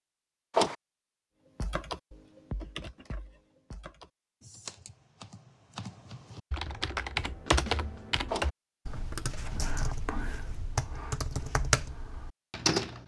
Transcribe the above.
(no speech)